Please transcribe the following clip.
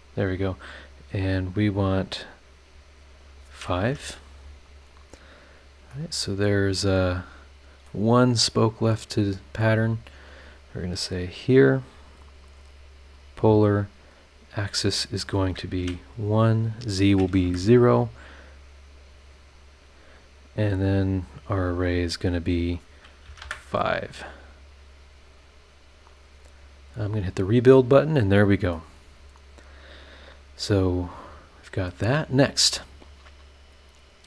There we go. And we want 5. All right, so there's 1 spoke left to pattern. We're going to say here, polar axis is going to be 1, z will be 0, and then our array is going to be 5. I'm going to hit the rebuild button, and there we go. So we've got that. Next,